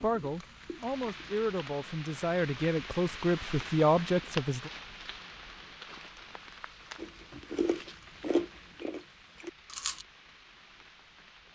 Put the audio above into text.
Spargle, almost irritable from desire to get at close grips with the objects of his